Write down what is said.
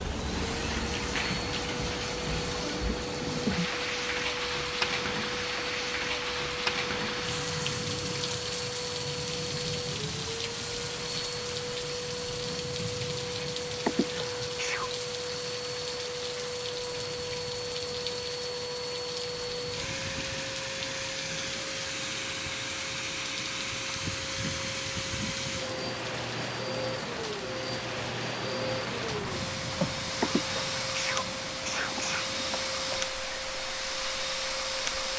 (no speech)